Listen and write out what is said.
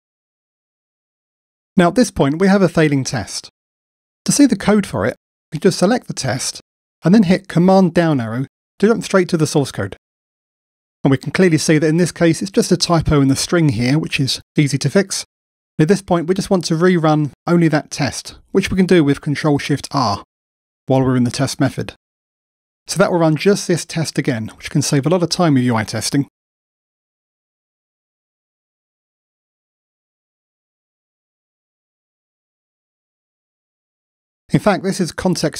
Now at this point we have a failing test. To see the code for it, we just select the test and then hit Command down arrow to jump straight to the source code. And we can clearly see that in this case it's just a typo in the string here, which is easy to fix. At this point we just want to rerun only that test, which we can do with Ctrl-Shift-R while we're in the test method. So that will run just this test again, which can save a lot of time with UI testing. In fact, this is context